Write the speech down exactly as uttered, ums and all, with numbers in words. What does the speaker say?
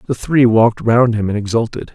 The three walked round him and exulted.